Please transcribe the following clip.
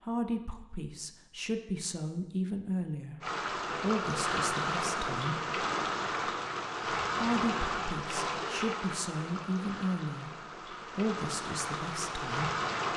Hardy poppies should be sown even earlier. August is the best time. Hardy poppies should be sown even earlier. August is the best time.